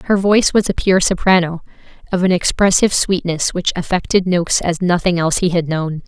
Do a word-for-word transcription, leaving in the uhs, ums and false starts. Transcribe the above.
Her voice was a pure soprano, of an expressive sweetness which affected Noakes as nothing else he had known.